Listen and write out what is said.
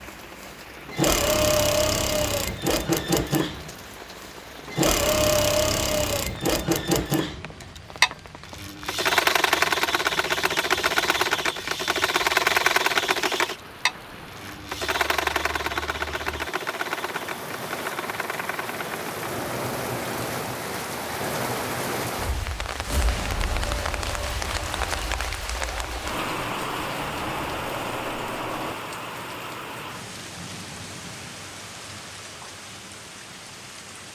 (no speech)